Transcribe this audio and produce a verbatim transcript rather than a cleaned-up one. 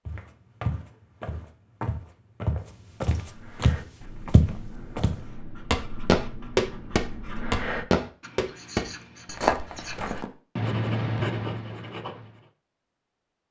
(no speech)